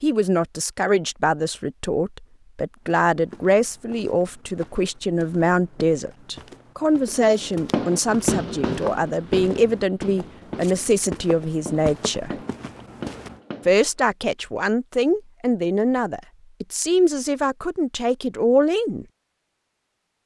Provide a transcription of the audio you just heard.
He was not discouraged by this retort, but glided gracefully off to the question of Mount Desert. Conversation on some subject or other being evidently a necessity of his nature. First I catch one thing and then another. It seems as if I couldn't take it all in.